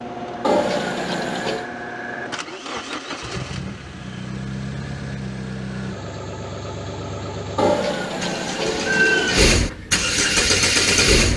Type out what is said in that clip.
(no speech)